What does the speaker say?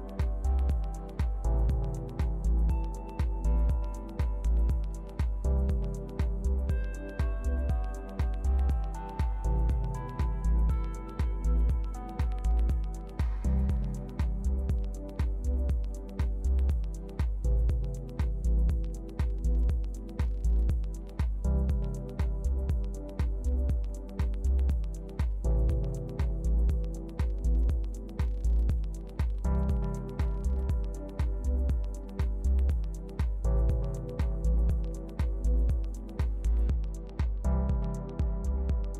(no speech)